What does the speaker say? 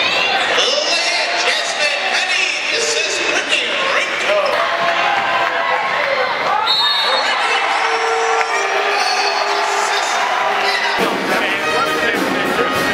(no speech)